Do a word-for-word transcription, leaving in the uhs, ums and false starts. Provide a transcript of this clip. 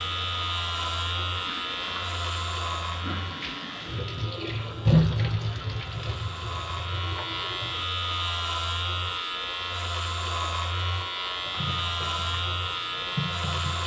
(no speech)